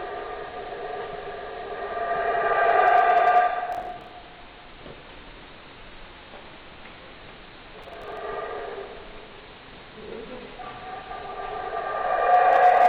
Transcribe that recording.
(no speech)